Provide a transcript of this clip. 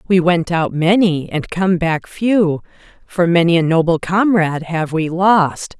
We went out many, and come back few, for many a noble comrade have we lost.